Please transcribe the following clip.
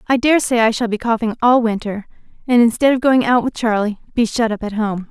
I dare say I shall be coughing all winter, and instead of going out with Charlie, be shut up at home.